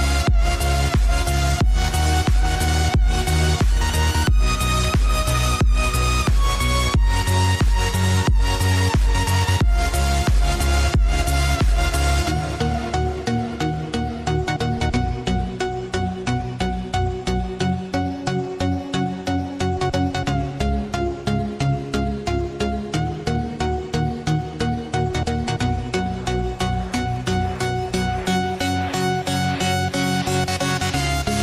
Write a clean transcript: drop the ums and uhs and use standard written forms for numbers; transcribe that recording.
(no speech)